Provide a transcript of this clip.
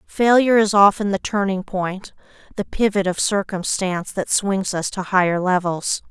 Failure is often the turning point, the pivot of circumstance that swings us to higher levels.